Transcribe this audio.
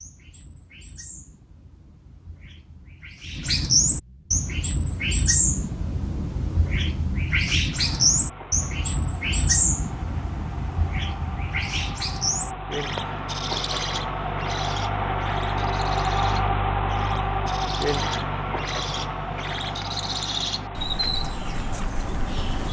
(no speech)